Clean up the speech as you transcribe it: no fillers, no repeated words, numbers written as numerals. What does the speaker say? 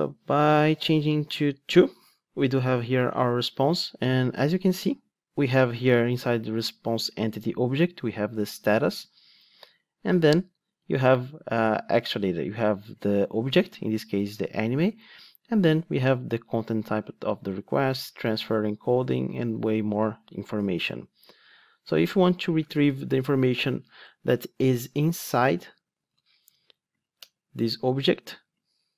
So by changing to 2, we do have here our response, and as you can see, we have here inside the response entity object, we have the status, and then you have extra data. You have the object, in this case the anime, and then we have the content type of the request, transfer, encoding, and way more information. So if you want to retrieve the information that is inside this object,